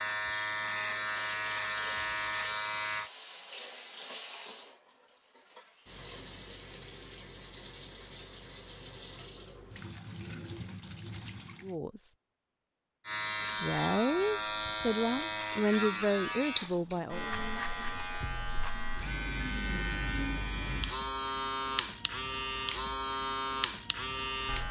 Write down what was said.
Wars. Well, said Ram, rendered very irritable by all.